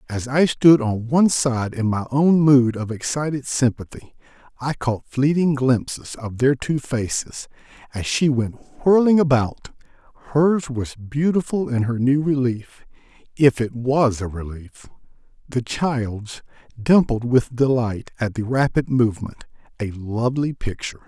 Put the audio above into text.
As I stood on one side in my own mood of excited sympathy, I caught fleeting glimpses of their two faces as she went whirling about. Hers was beautiful in her new relief, if it was a relief. The child's dimpled with delight at the rapid movement, a lovely picture.